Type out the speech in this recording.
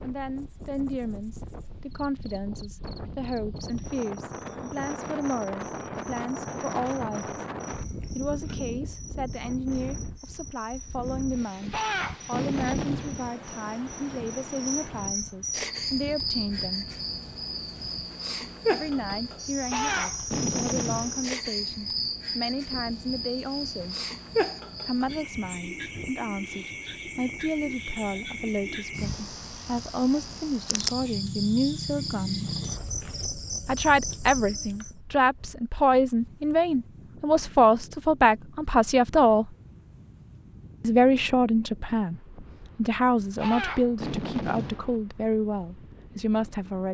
And then the endearments, the confidences, the hopes and fears, the plans for the morrow, the plans for all life. It was a case, said the engineer, of supply following demand. All Americans required time and labor saving appliances, and they obtained them. Every night he rang her up, and they had a long conversation. Many times in the day also. Her mother smiled, and answered, "My dear little pearl of a lotus blossom, I have almost finished embroidering your new silk garment." I tried everything, traps and poison, in vain, and was forced to fall back on pussy after all. It is very short in Japan, and the houses are not built to keep out the cold very well, as you must have already